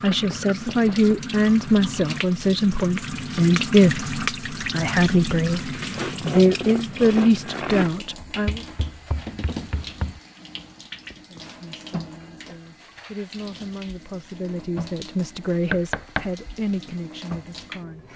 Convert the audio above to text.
I shall satisfy you and myself on certain points, and if I hardly breathe, there is the least doubt I will... It is not among the possibilities that Mr. Gray has had any connection with this crime.